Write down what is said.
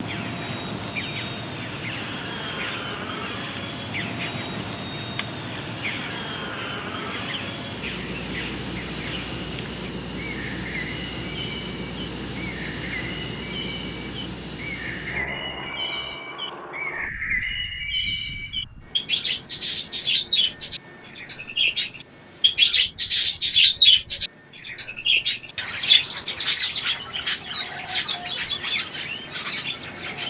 (no speech)